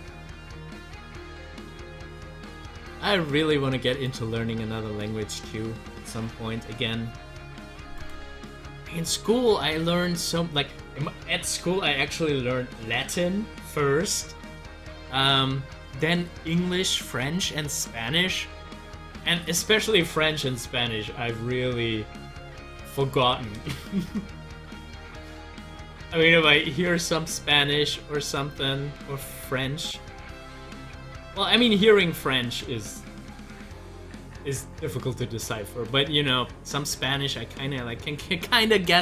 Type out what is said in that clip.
I really want to get into learning another language too at some point again. In school I learned at school I actually learned Latin first, then English, French and Spanish, and especially French and Spanish I've really forgotten. I mean, if I hear some Spanish or something, or French, well, I mean, hearing French is difficult to decipher, but you know, some Spanish I kind of like can kind of guess